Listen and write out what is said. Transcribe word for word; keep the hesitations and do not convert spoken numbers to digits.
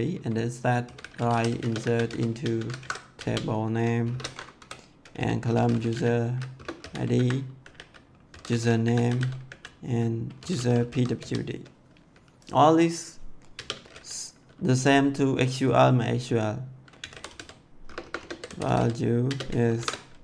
and then start right insert into table name and column user I D, username, and user P W D. All this the same to S Q L, my S Q L value is